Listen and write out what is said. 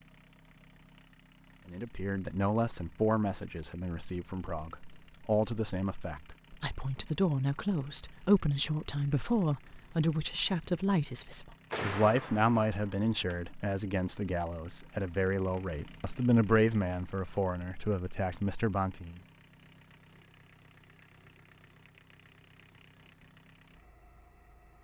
And it appeared that no less than 4 messages had been received from Prague, all to the same effect. I point to the door, now closed, open a short time before, under which a shaft of light is visible. His life now might have been insured, as against the gallows, at a very low rate. Must have been a brave man for a foreigner to have attacked Mr. Bonteen.